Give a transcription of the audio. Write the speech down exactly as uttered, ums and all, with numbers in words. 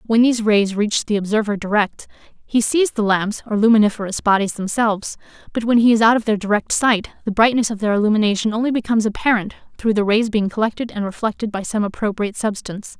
When these rays reach the observer direct, he sees the lamps or luminiferous bodies themselves, but when he is out of their direct sight, the brightness of their illumination only becomes apparent through the rays being collected and reflected by some appropriate substance.